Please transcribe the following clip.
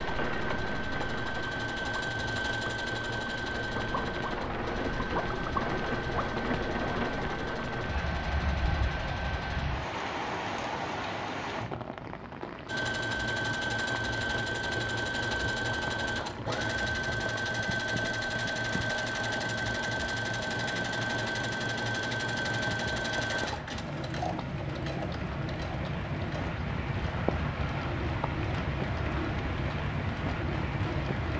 (no speech)